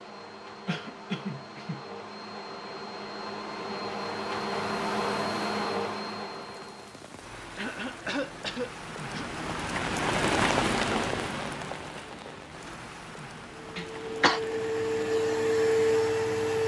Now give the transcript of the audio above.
(no speech)